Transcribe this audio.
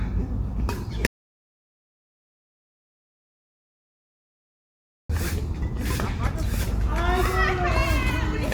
(no speech)